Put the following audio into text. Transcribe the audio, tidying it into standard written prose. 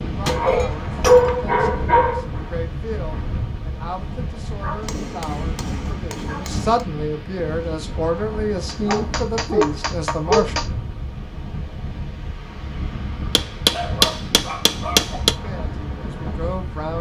Great field, and out of the disorder and power and provision suddenly appeared as orderly a scheme for the feast as the Martian. As we drove round